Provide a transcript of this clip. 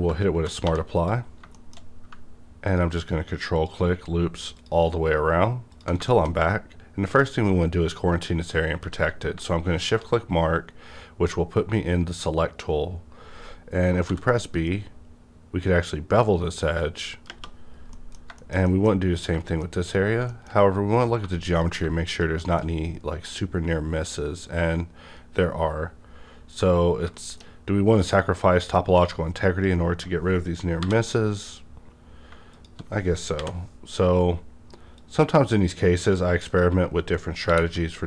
We'll hit it with a smart apply. And I'm just going to control click loops all the way around until I'm back. And the first thing we want to do is quarantine this area and protect it. So I'm going to shift click mark, which will put me in the select tool. And if we press B, we could actually bevel this edge. And we want to do the same thing with this area. However, we want to look at the geometry and make sure there's not any like super near misses, and there are. So it's, do we want to sacrifice topological integrity in order to get rid of these near misses? I guess so. So sometimes in these cases I experiment with different strategies for